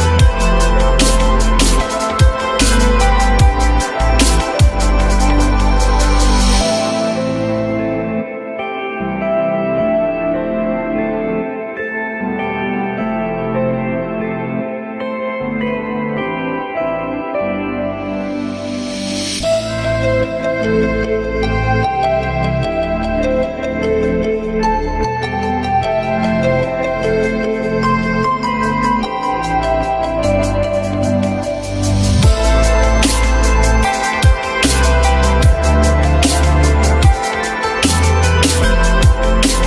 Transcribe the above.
(no speech)